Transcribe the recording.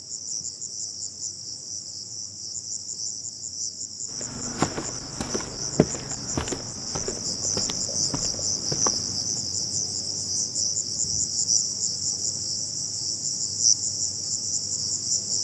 (no speech)